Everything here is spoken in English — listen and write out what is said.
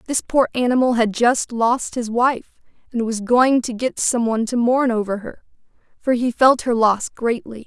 This poor animal had just lost his wife and was going to get someone to mourn over her, for he felt her loss greatly.